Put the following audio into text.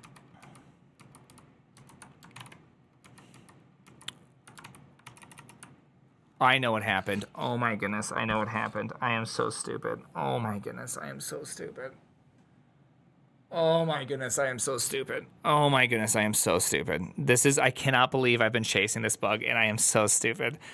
I know what happened. Oh my goodness, I know what happened. I am so stupid. Oh my goodness, I am so stupid. Oh my goodness, I am so stupid. Oh my goodness, I am so stupid. I cannot believe I've been chasing this bug and I am so stupid.